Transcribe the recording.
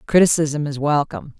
Criticism is welcome.